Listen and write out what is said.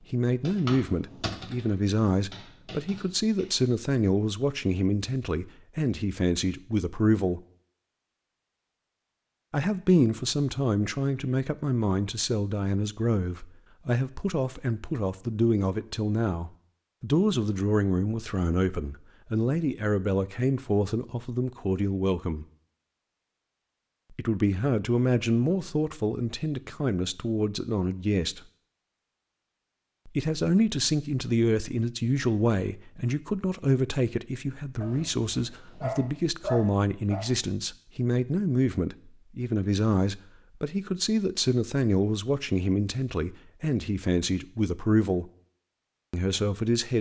He made no movement, even of his eyes, but he could see that Sir Nathaniel was watching him intently, and he fancied with approval. I have been for some time trying to make up my mind to sell Diana's Grove. I have put off the doing of it till now. The doors of the drawing-room were thrown open, and Lady Arabella came forth and offered them cordial welcome. It would be hard to imagine more thoughtful and tender kindness towards an honoured guest. It has only to sink into the earth in its usual way, and you could not overtake it if you had the resources of the biggest coal mine in existence. He made no movement, even of his eyes, but he could see that Sir Nathaniel was watching him intently, and he fancied with approval. Herself at his head